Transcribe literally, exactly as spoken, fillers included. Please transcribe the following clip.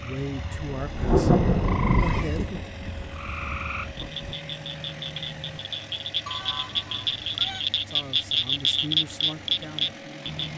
way to our castle ahead. It's our sound. The steam is slunk down.